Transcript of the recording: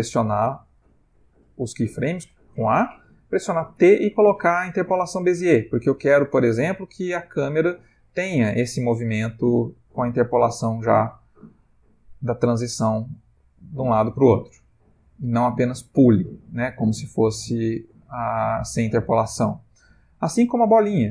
pressionar os keyframes com A, pressionar T e colocar a interpolação Bézier, porque eu quero, por exemplo, que a câmera tenha esse movimento com a interpolação já da transição de um lado para o outro, e não apenas pule, né, como se fosse sem interpolação. Assim como a bolinha.